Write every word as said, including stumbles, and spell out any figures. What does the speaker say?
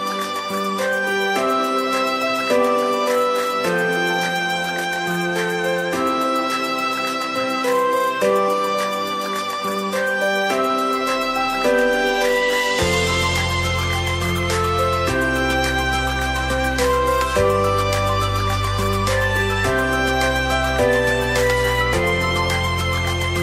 (no speech)